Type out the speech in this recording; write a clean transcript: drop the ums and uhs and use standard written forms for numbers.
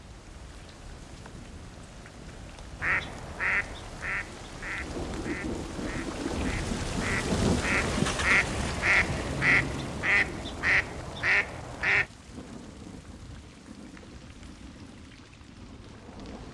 (no speech)